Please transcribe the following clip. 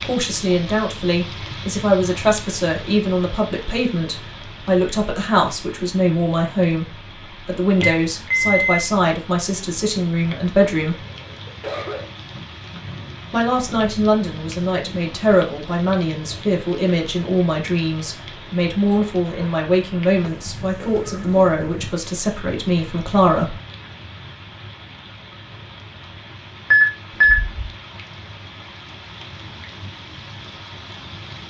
Cautiously and doubtfully, as if I was a trespasser even on the public pavement, I looked up at the house which was no more my home; at the windows, side by side, of my sister's sitting room and bedroom. My last night in London was a night made terrible by Mannion's fearful image in all my dreams, made mournful in my waking moments by thoughts of the morrow which was to separate me from Clara.